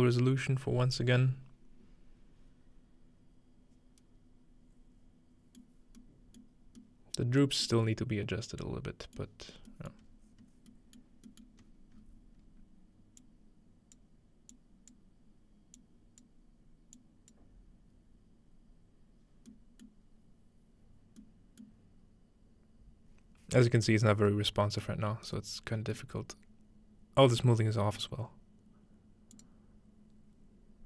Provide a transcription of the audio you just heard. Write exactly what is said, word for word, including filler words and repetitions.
resolution for once again. The droops still need to be adjusted a little bit, but yeah. As you can see, it's not very responsive right now, so it's kind of difficult. Oh, the smoothing is off as well.